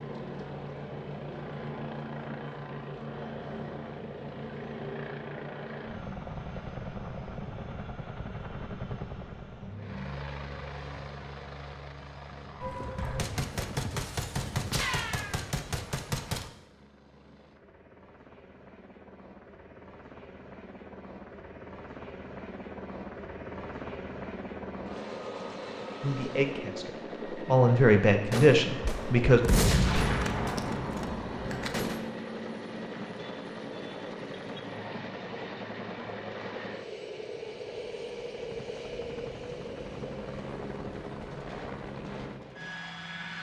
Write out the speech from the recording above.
The egg casket, all in very bad condition, because